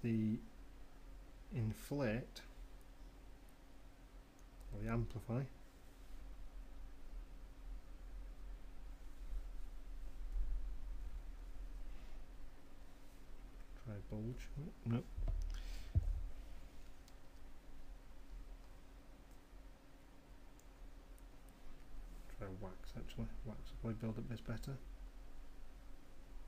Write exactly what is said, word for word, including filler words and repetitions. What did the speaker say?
the inflate or the amplify try bulge, nope. Try wax actually, wax will probably build up this better.